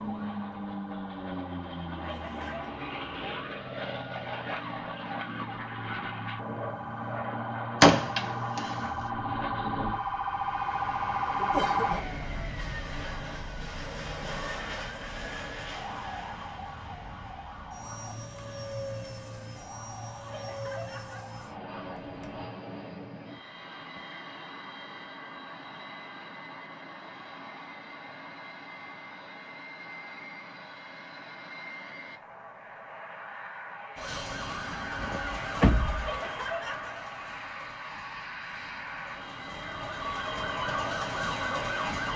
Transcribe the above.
(no speech)